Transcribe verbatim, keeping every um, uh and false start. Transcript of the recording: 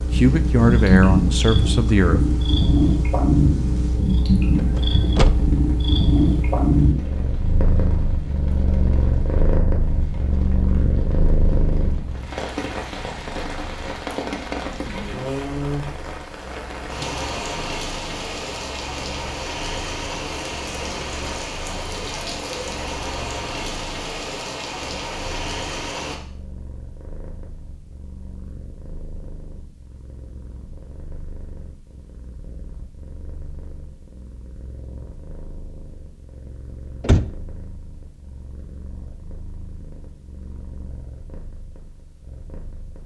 cubic yard of air on the surface of the Earth.